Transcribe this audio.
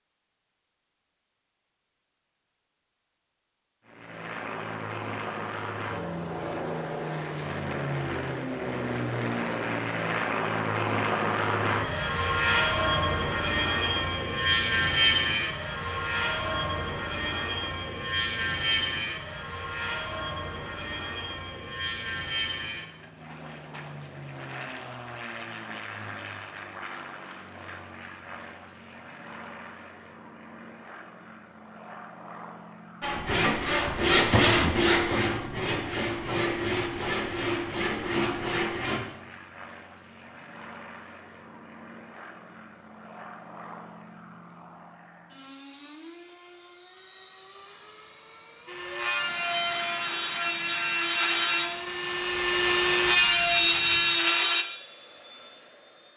(no speech)